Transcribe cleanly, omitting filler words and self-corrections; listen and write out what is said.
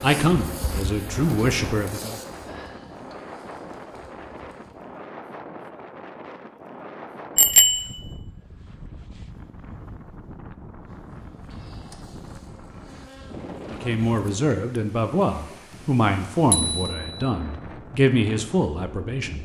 I come as a true worshipper of the god. I became more reserved, and Bavois, whom I informed of what I had done, gave me his full approbation.